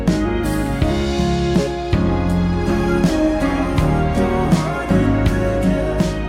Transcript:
(no speech)